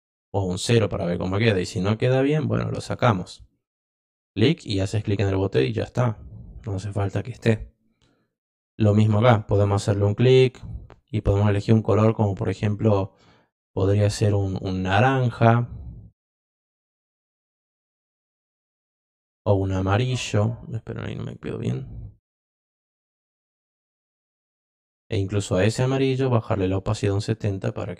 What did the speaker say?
o un 0 para ver cómo queda. Y si no queda bien, bueno, lo sacamos. Clic y haces clic en el botón y ya está. No hace falta que esté. Lo mismo acá, podemos hacerle un clic y podemos elegir un color como por ejemplo podría ser un naranja o un amarillo. Espero, ahí no me quedo bien. E incluso a ese amarillo bajarle la opacidad a un 70 para